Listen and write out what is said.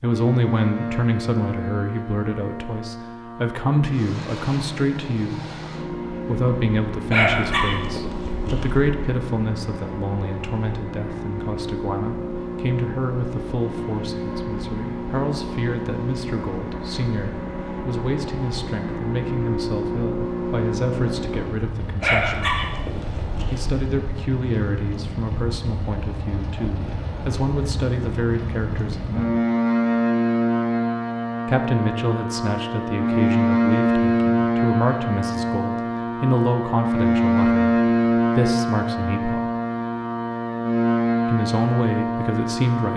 It was only when, turning suddenly to her, he blurted out twice, "I've come to you, I've come straight to you," without being able to finish his phrase. But the great pitifulness of that lonely and tormented death in Costaguana came to her with the full force of its misery. Charles feared that Mr. Gould, Sr., was wasting his strength and making himself ill by his efforts to get rid of the concession. He studied their peculiarities from a personal point of view, too, as one would study the varied characters of men. Captain Mitchell had snatched at the occasion of leave-taking to remark to Mrs. Gould, in a low, confidential mutter, "This marks an epoch," in his own way, because it seemed right.